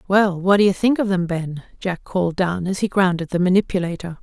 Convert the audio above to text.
"Well, what do you think of them, Ben?" Jack called down as he grounded the manipulator.